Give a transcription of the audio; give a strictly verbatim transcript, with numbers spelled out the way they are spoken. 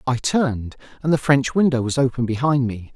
I turned, and the French window was open behind me.